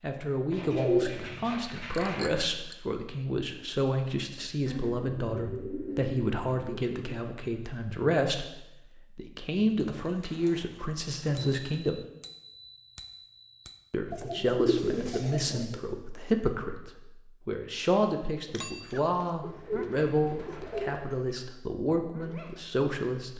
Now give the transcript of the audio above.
After a week of almost constant progress, for the king was so anxious to see his beloved daughter that he would hardly give the cavalcade time to rest, they came to the frontiers of Princess Zenza's kingdom. The jealous man, the misanthrope, the hypocrite, whereas Shaw depicts the bourgeois, the rebel, the capitalist, the workman, the socialist,